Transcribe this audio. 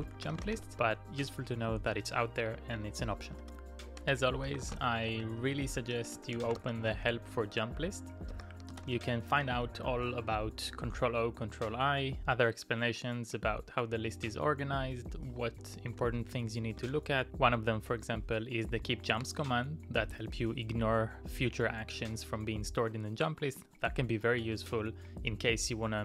jump lists, but useful to know that it's out there and it's an option. As always, I really suggest you open the help for jump list. You can find out all about Ctrl-O, Ctrl-I, other explanations about how the list is organized, what important things you need to look at. One of them, for example, is the keep jumps command that helps you ignore future actions from being stored in the jump list. That can be very useful in case you want to